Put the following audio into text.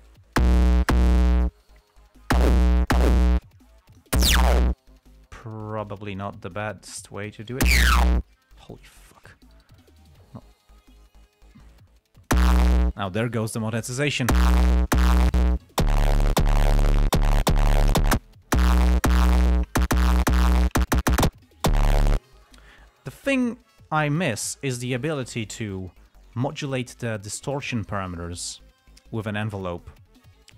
Probably not the best way to do it. Holy fuck. No. Now there goes the monetization. The thing I miss is the ability to modulate the distortion parameters with an envelope.